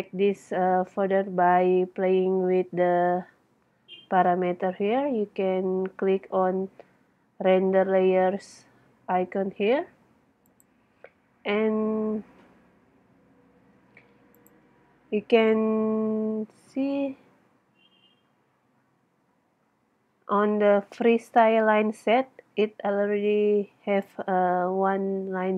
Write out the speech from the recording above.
this further by playing with the parameter here. You can click on render layers icon here, and you can see on the freestyle line set, it already have one line